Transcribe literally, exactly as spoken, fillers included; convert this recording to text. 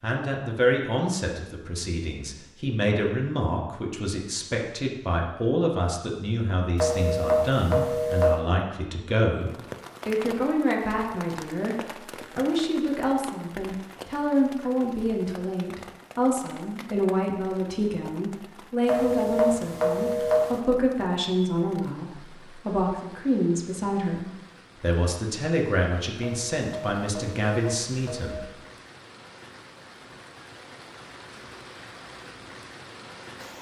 and at the very onset of the proceedings, he made a remark which was expected by all of us that knew how these things are done and are likely to go. If you're going right back, my dear, I wish you'd look Elsa up and tell her I won't be in till late. Elsa, in a white velvet tea gown, lay curled up on a sofa, a book of fashions on her lap, a box of creams beside her. There was the telegram which had been sent by Mister Gavin Smeaton.